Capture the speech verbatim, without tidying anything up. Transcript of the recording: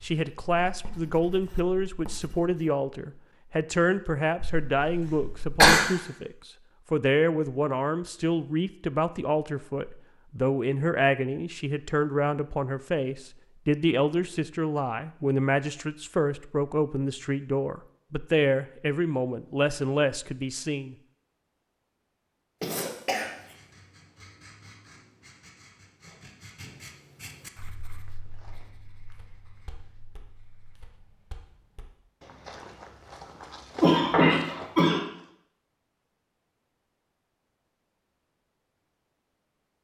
She had clasped the golden pillars which supported the altar, had turned perhaps her dying looks upon the crucifix, for there with one arm still wreathed about the altar foot, though in her agony she had turned round upon her face, did the elder sister lie when the magistrates first broke open the street door. But there, every moment, less and less could be seen.